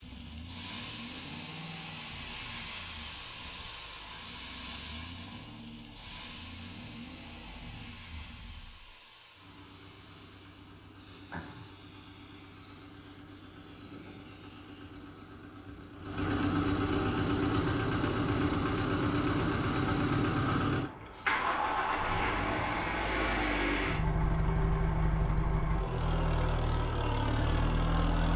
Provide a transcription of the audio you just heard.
(no speech)